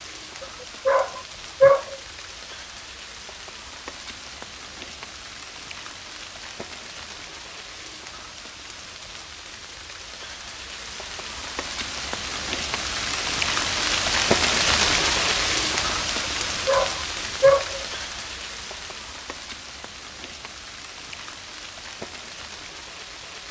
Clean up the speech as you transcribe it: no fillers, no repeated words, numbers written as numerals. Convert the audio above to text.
(no speech)